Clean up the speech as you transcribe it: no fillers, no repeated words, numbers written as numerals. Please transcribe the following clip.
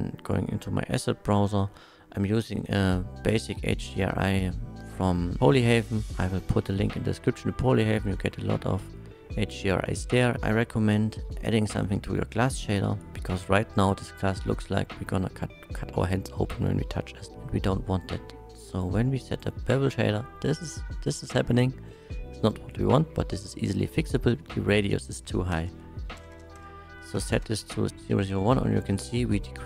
going into my asset browser. I'm using a basic HDRI from Polyhaven. I will put a link in the description to Polyhaven. You get a lot of HDRIs there. I recommend adding something to your glass shader, because right now this glass looks like we're gonna cut our hands open when we touch it. We don't want that. So when we set up bevel shader, this is happening. It's not what we want, but this is easily fixable. The radius is too high. So set this to 001 and you can see we decrease